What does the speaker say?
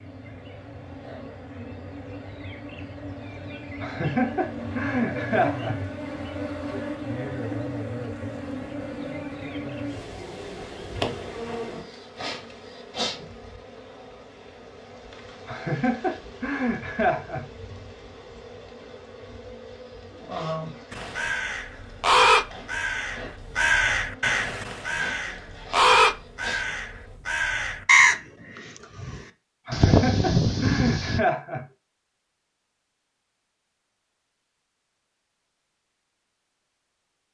(no speech)